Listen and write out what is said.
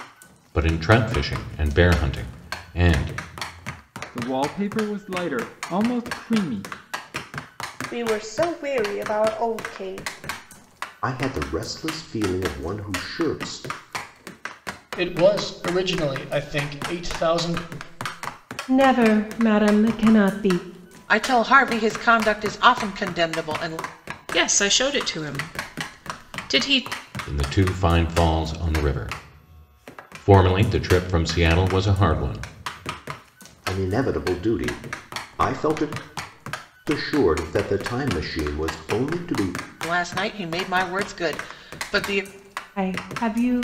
but in trout fishing and bear hunting, and the wallpaper was lighter, almost creamy. We were so weary of our old cave. I had the restless feeling of one who shirks. It was originally, I think, 8,000. Never, madam, it cannot be. I tell Harvey his conduct is often condemnable and... Yes, I showed it to him. Did he... In the 2 fine falls on the river. Formerly, the trip from Seattle was a hard one. An inevitable duty. I felt it assured that the time machine was only to be... Last night he made my words good, but the... Have you